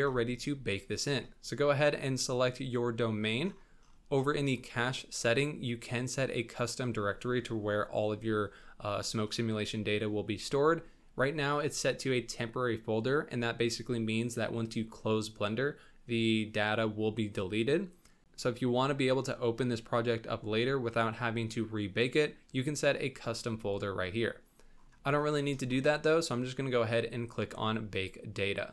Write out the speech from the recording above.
We're ready to bake this in. So go ahead and select your domain. Over in the cache setting, you can set a custom directory to where all of your smoke simulation data will be stored. Right now it's set to a temporary folder, and that basically means that once you close Blender, the data will be deleted. So if you want to be able to open this project up later without having to rebake it, you can set a custom folder right here. I don't really need to do that though, so I'm just going to go ahead and click on Bake Data.